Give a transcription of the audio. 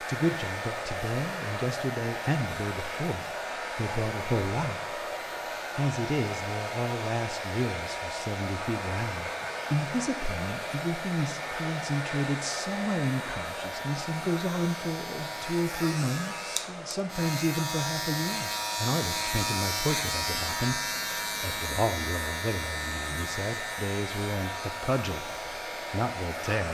It's a good job, but today and yesterday and the day before, they brought a whole lot. As it is, they're all last year's for 70 feet round. In his opinion, everything is concentrated somewhere in consciousness and goes on for 2 or 3 months, sometimes even for half a year. An artist painted my portrait as it happened. After all, you're a very old man, he said. Days were in a cudgel, not Voltaire.